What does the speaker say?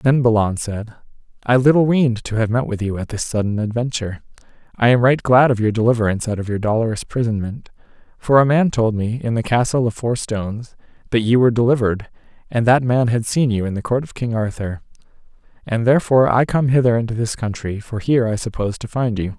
Then Balan said, I little weened to have met with you at this sudden adventure. I am right glad of your deliverance out of your dolorous imprisonment. For a man told me, in the castle of 4 stones, that ye were delivered, and that man had seen you in the court of King Arthur. And therefore I come hither into this country, for here I suppose to find you.